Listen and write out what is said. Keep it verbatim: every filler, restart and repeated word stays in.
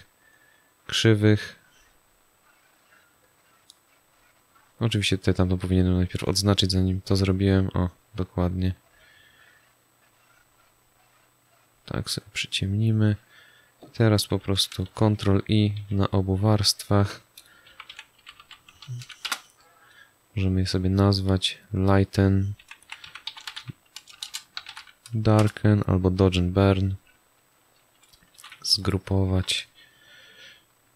krzywych. Oczywiście tutaj tamto powinienem najpierw odznaczyć, zanim to zrobiłem. O, dokładnie. Tak sobie przyciemnimy. Teraz po prostu kontrol I na obu warstwach. Możemy je sobie nazwać Lighten, Darken albo Dodge and Burn. Zgrupować.